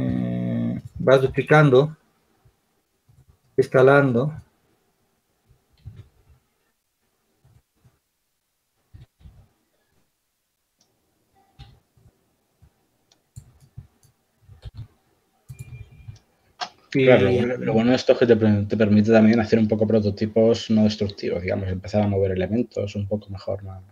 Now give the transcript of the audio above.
vas duplicando, escalando. Claro, lo bueno de esto es que te permite también hacer un poco prototipos no destructivos, digamos, empezar a mover elementos un poco mejor,